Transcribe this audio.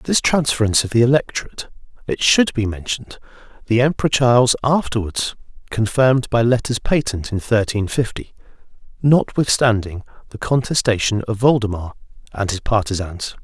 This transference of the electorate, it should be mentioned, the Emperor Charles afterwards confirmed by letters patent in 1350, notwithstanding the contestation of Voldemar and his partisans.